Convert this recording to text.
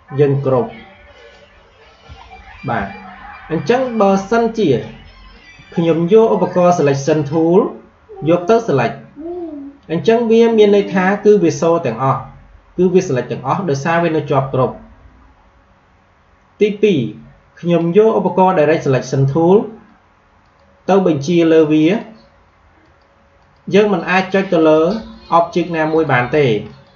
dân cột bà anh chẳng bờ sân chia khi nhầm vô overcall selection tool vô tới select anh chẳng biết miền này thá cứ về sau tầng o cứ về select tầng o để sao bên nó chọn cột TP khi nhầm vô overcall direct selection tool tới bên chia lơ vía dân mình ai cho lơ object nào môi bản tề